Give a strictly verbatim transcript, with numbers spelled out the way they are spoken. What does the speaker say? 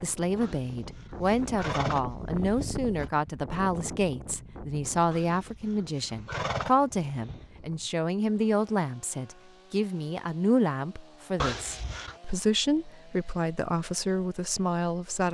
The slave obeyed, went out of the hall, and no sooner got to the palace gates than he saw the African magician, called to him, and showing him the old lamp, said, "Give me a new lamp for this." "Physician," replied the officer with a smile of satisfaction,